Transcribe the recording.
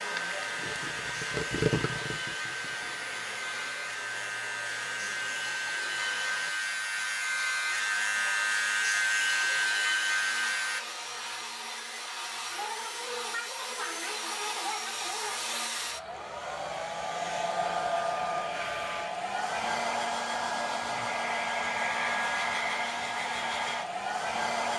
(no speech)